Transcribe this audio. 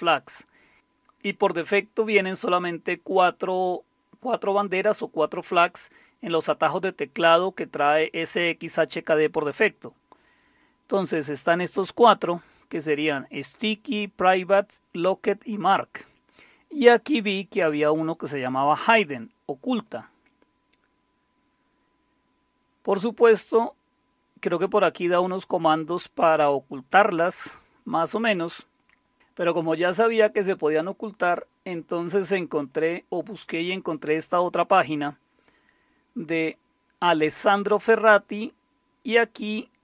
flags. Y por defecto vienen solamente cuatro banderas o 4 flags en los atajos de teclado que trae SXHKD por defecto. Entonces están estos 4 que serían Sticky, Private, Locked y Mark. Y aquí vi que había uno que se llamaba Hidden, oculta. Por supuesto, creo que por aquí da unos comandos para ocultarlas, más o menos. Pero como ya sabía que se podían ocultar, entonces busqué y encontré esta otra página de Alessandro Ferrati. Y aquí